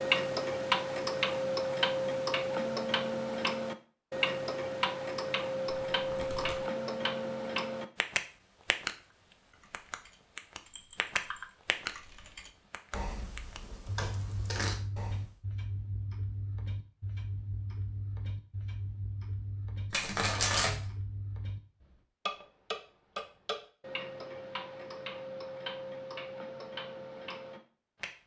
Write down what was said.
(no speech)